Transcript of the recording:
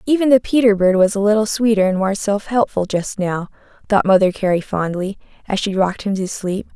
Even the Peter bird was a little sweeter and more self-helpful just now, thought Mother Carey fondly, as she rocked him to sleep.